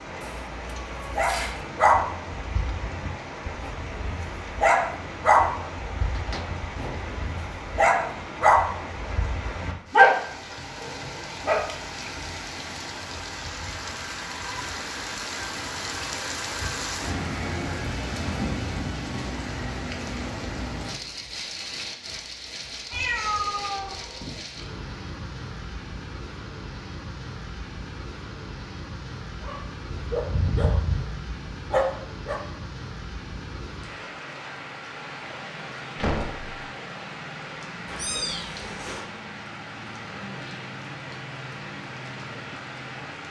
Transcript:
(no speech)